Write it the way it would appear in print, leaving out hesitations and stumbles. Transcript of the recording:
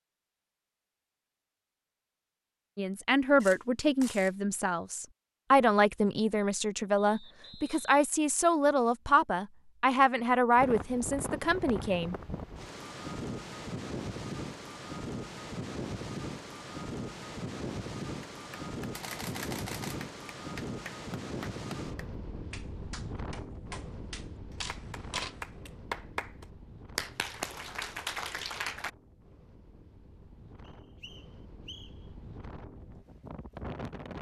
And Herbert were taking care of themselves. I don't like them either, Mr. Travilla, because I see so little of Papa. I haven't had a ride with him since the company came.